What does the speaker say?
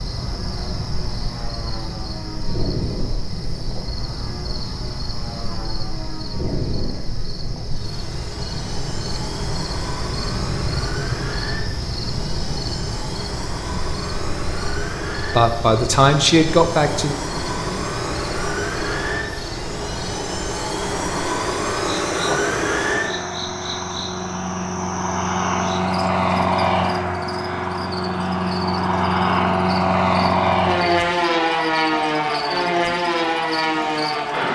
But by the time she had got back to...